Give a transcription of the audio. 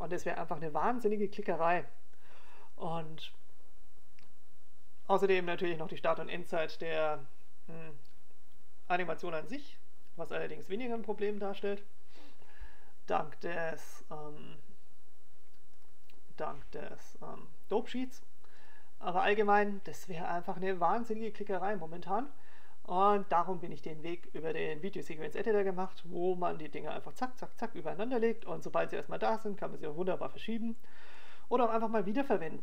Und das wäre einfach eine wahnsinnige Klickerei. Und außerdem natürlich noch die Start- und Endzeit der Animation an sich, was allerdings weniger ein Problem darstellt. Dank des Dope Sheets. Aber allgemein, das wäre einfach eine wahnsinnige Klickerei momentan. Und darum bin ich den Weg über den Video Sequence Editor gemacht, wo man die Dinge einfach zack, zack, zack übereinander legt. Und sobald sie erstmal da sind, kann man sie auch wunderbar verschieben oder auch einfach mal wiederverwenden.